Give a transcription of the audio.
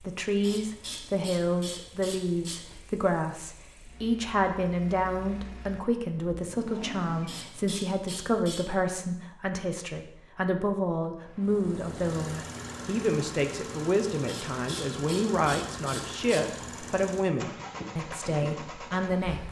The trees, the hills, the leaves, the grass, each had been endowed and quickened with a subtle charm since he had discovered the person and history, and above all, mood of their owner. He even mistakes it for wisdom at times, as when he writes not of ships, but of women. Next day, and the next.